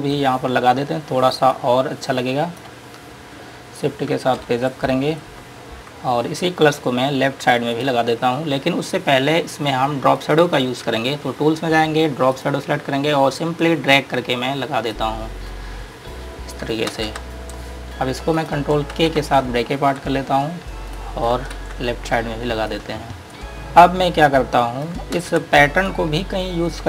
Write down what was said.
भी यहाँ पर लगा देते हैं, थोड़ा सा और अच्छा लगेगा। शिफ्ट के साथ पेज अप करेंगे और इसी कलर्स को मैं लेफ़्ट साइड में भी लगा देता हूँ। लेकिन उससे पहले इसमें हम ड्रॉप शैडो का यूज़ करेंगे। तो टूल्स में जाएंगे, ड्रॉप शैडो सेलेक्ट करेंगे और सिंपली ड्रैग करके मैं लगा देता हूँ इस तरीके से। अब इसको मैं कंट्रोल के साथ ब्रेक पार्ट कर लेता हूँ और लेफ़्ट साइड में भी लगा देते हैं। अब मैं क्या करता हूँ, इस पैटर्न को भी कहीं यूज़